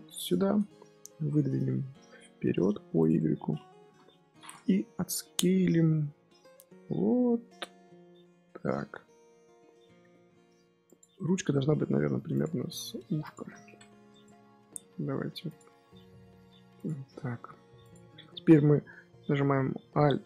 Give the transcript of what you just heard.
сюда, выдвинем вперед по Y и отскейлим вот так. Ручка должна быть, наверное, примерно с ушком. Давайте. Так. Теперь мы нажимаем Alt